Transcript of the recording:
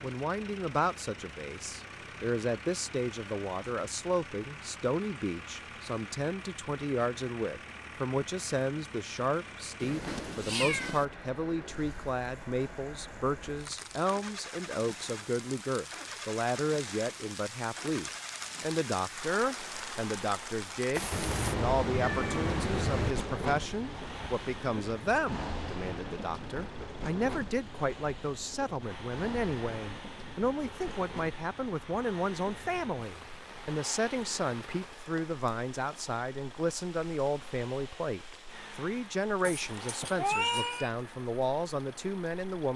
When winding about such a base, there is at this stage of the water a sloping, stony beach some 10 to 20 yards in width, from which ascends the sharp, steep, for the most part heavily tree-clad maples, birches, elms, and oaks of goodly girth, the latter as yet in but half leaf. And the doctor, and the doctor's gig, and all the appurtenances of his profession, what becomes of them? Demanded the doctor. I never did quite like those settlement women anyway, and only think what might happen with one in one's own family. And the setting sun peeped through the vines outside and glistened on the old family plate. 3 generations of Spencers looked down from the walls on the 2 men and the woman